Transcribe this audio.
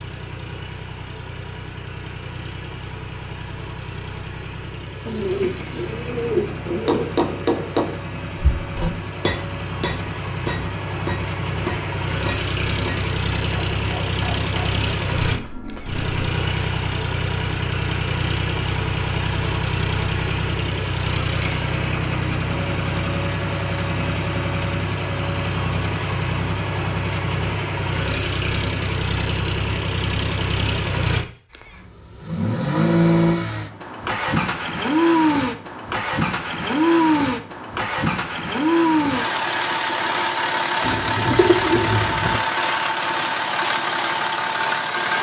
(no speech)